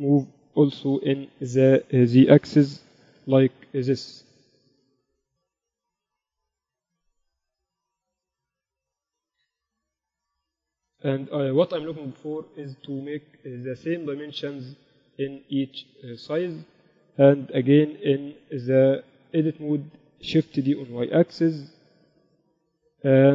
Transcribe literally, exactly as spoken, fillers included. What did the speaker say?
move also in the uh, z-axis like this. And uh, what I'm looking for is to make uh, the same dimensions in each uh, size. And again, in the edit mode, shift D on y-axis. Uh,